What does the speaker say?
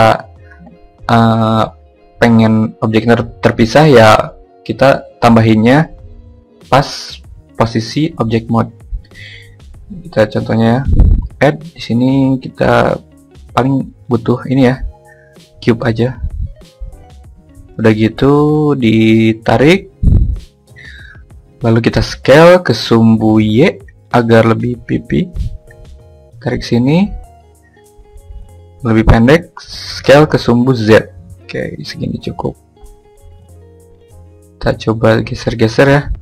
pengen objeknya terpisah, ya kita tambahinnya pas posisi object mode. Kita contohnya add, di sini kita paling butuh ini ya, cube aja. Udah gitu ditarik, lalu kita scale ke sumbu Y agar lebih pipi. Tarik sini, lebih pendek, scale ke sumbu Z. Oke, segini cukup. Kita coba geser-geser ya.